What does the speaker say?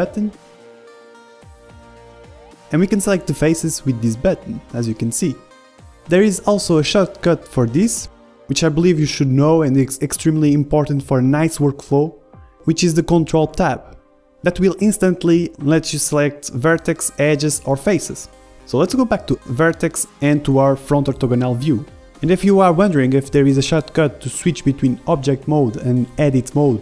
button. And we can select the faces with this button, as you can see. There is also a shortcut for this, which I believe you should know and is extremely important for a nice workflow, which is the Control tab. That will instantly let you select vertex, edges or faces. So let's go back to vertex and to our front orthogonal view. And if you are wondering if there is a shortcut to switch between object mode and edit mode